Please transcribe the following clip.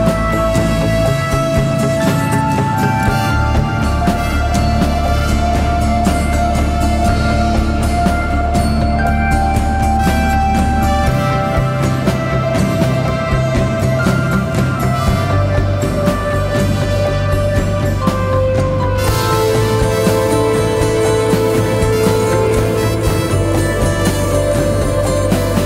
(no speech)